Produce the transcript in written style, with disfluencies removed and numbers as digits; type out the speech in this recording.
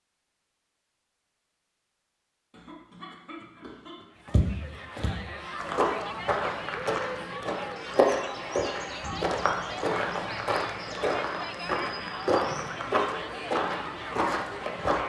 (no speech)